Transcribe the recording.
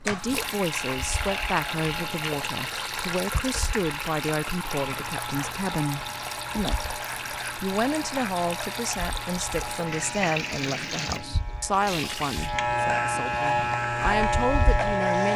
Their deep voices swept back over the water to where Chris stood by the open port of the captain's cabin. No. You went into the hall, took his hat and stick from the stand and left the house. Silent one, said the soldier. I am told that you know many